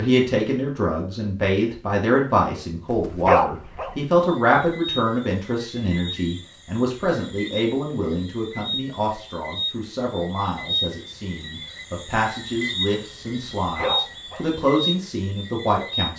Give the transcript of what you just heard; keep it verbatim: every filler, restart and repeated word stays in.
he had taken their drugs and bathed by their advice in cold water, he felt a rapid return of interest and energy, and was presently able and willing to accompany Ostrog through several miles, as it seemed, of passages, lifts, and slides, to the closing scene of the White Council.